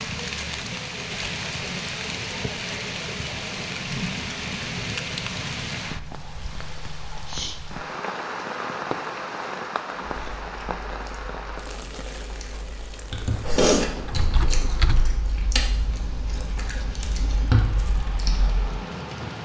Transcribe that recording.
(no speech)